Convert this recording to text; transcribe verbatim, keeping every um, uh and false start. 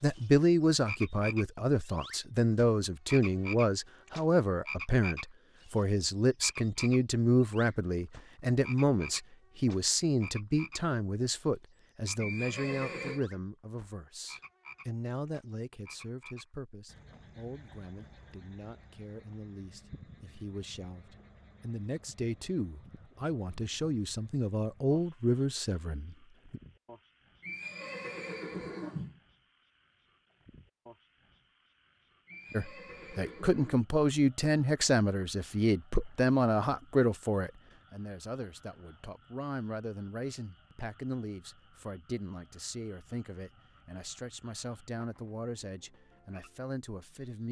That Billy was occupied with other thoughts than those of tuning was, however, apparent, for his lips continued to move rapidly, and at moments he was seen to beat time with his foot, as though measuring out the rhythm of a verse. And now that Lake had served his purpose, old Grammont did not care in the least if he was shelved. And the next day, too, I want to show you something of our old River Severn. That couldn't compose you ten hexameters if ye'd put them on a hot griddle for it, and there's others that would talk rhyme rather than raisin, packing the leaves, for I didn't like to see or think of it, and I stretched myself down at the water's edge, and I fell into a fit of